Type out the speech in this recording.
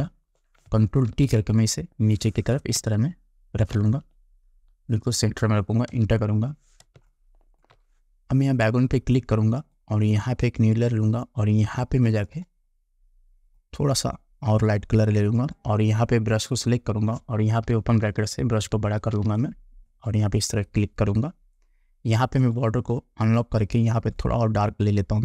Control T करके मैं इसे नीचे की तरफ इस तरह में रख लूँगा, बिल्कुल सेंटर में रखूँगा, इंटर करूँगा। अब मैं यहाँ बैकग्राउंड पे क्लिक करूँगा और यहाँ पे एक न्यू लेयर लूँगा और यहाँ पे मैं जाके थोड़ा सा और लाइट कलर ले लूँगा और यहाँ पे ब्रश को सिलेक्ट करूँगा और यहाँ पे ओपन ब्रैकेट से ब्रश को बड़ा कर लूँगा मैं और यहाँ पे इस तरह क्लिक करूँगा। यहाँ पे मैं बॉर्डर को अनलॉक करके यहाँ पे थोड़ा और डार्क ले लेता हूँ